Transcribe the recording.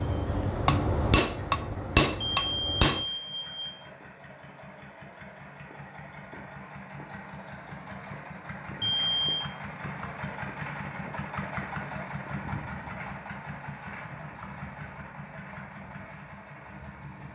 (no speech)